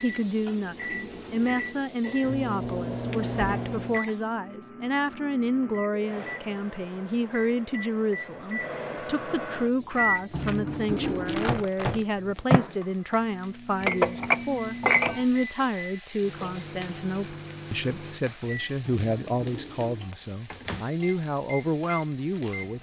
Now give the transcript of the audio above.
He could do nothing. Emesa and Heliopolis were sacked before his eyes, and after an inglorious campaign he hurried to Jerusalem, took the true cross from its sanctuary where he had replaced it in triumph 5 years before, and retired to Constantinople. Said Felicia, who had always called him so, I knew how overwhelmed you were with